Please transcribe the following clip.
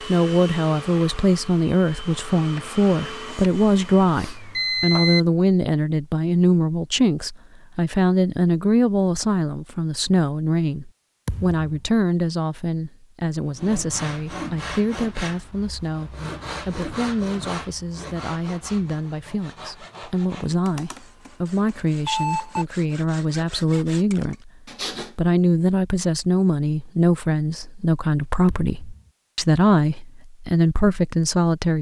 No wood, however, was placed on the earth which formed the floor, but it was dry, and although the wind entered it by innumerable chinks, I found it an agreeable asylum from the snow and rain. When I returned, as often as it was necessary, I cleared their path from the snow, and performed those offices that I had seen done by Felix. And what was I? Of my creation and creator I was absolutely ignorant, but I knew that I possessed no money, no friends, no kind of property, that I, an imperfect and solitary